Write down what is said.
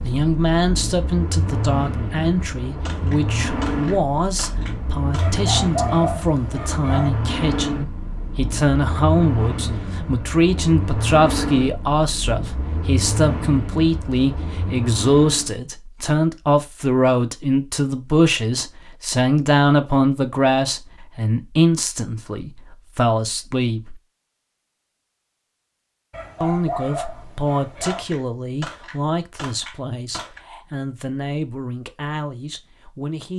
The young man stepped into the dark entry, which was partitioned off from the tiny kitchen. He turned homewards, but reaching Petrovsky Ostrov, he stopped completely exhausted, turned off the road into the bushes, sank down upon the grass, and instantly fell asleep. Raskolnikov particularly liked this place and the neighboring alleys. When he